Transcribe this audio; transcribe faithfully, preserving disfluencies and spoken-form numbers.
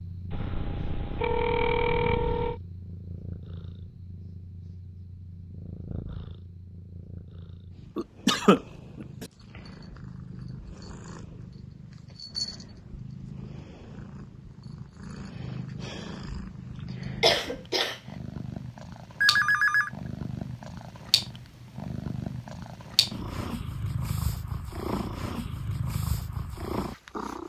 (no speech)